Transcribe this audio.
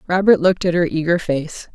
Robert looked at her eager face.